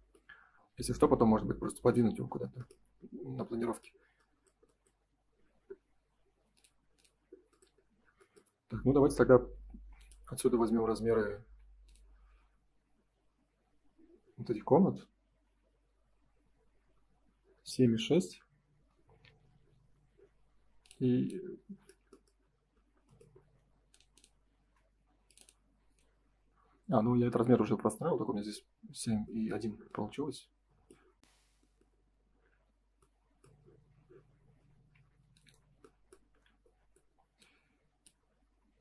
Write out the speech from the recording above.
Если что, потом может быть просто подвинуть его куда-то на планировке. Так, ну давайте тогда отсюда возьмем размеры вот этих комнат. 7,6. И ну я этот размер уже простроил, только у меня здесь 7,1 получилось.